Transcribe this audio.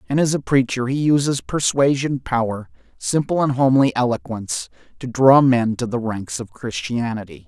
and as a preacher he uses persuasion power, simple and homely eloquence, to draw men to the ranks of Christianity.